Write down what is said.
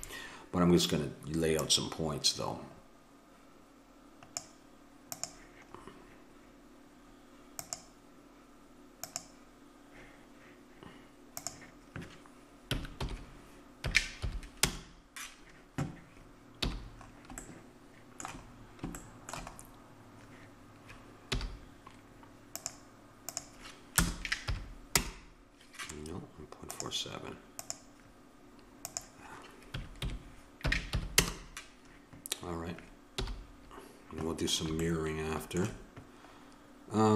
But I'm just going to lay out some points though. No, 1.47. All right, and we'll do some mirroring after.